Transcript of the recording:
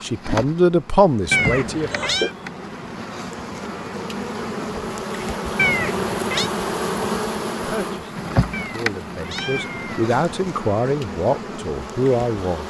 She pondered upon this weighty affair. Purchased all adventures without inquiring what or who I was.